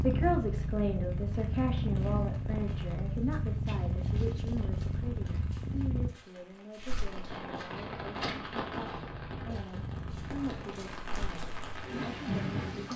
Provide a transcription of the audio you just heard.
The girls exclaimed over the Circassian walnut furniture, and could not decide as to which room was the prettiest. He whispered and led the way to a large old-fashioned closet, and, somewhat to their surprise, ushered them into the